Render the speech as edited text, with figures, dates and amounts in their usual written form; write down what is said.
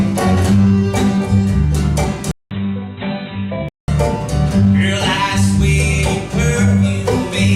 (no speech)